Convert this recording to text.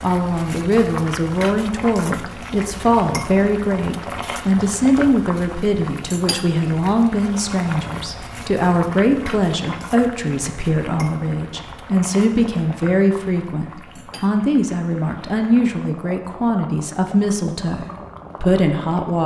All along the river was a roaring torrent, its fall very great, and descending with a rapidity to which we had long been strangers. To our great pleasure, oak trees appeared on the ridge, and soon became very frequent. On these I remarked unusually great quantities of mistletoe, put in hot water.